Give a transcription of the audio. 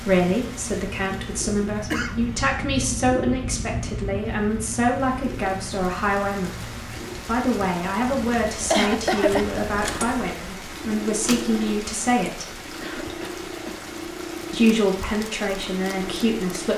"Really?" said the Count with some embarrassment. "You attacked me so unexpectedly, and so like a ghost or a highwayman. By the way, I have a word to say to you about highwaymen, and we're seeking you to say it." His usual penetration and acuteness, but